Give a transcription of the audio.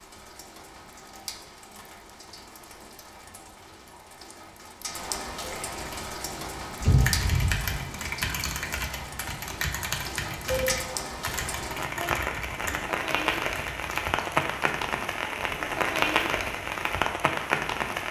(no speech)